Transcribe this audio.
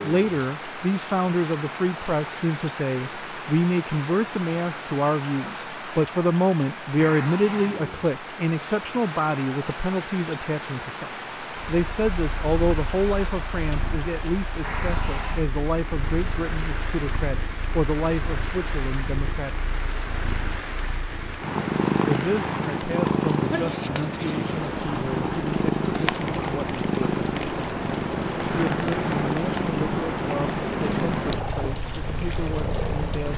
Later, these founders of the free press seem to say, "We may convert the mass to our views, but for the moment we are admittedly a clique, an exceptional body with the penalties attaching to such." They said this although the whole life of France is at least as Catholic as the life of Great Britain is plutocratic, or the life of Switzerland democratic. With this, I pass from the just enunciation of Caesar to the exposition of what is worthy. We admit that the National Liberal Club has had such place, that the paper was, in fact,